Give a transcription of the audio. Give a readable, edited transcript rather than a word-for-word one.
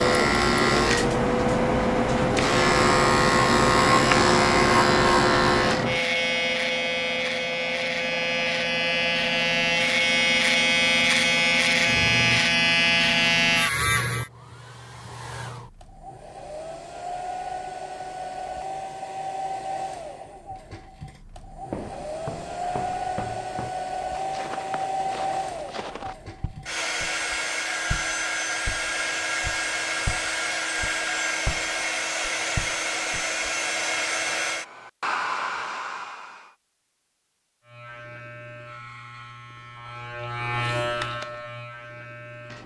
(no speech)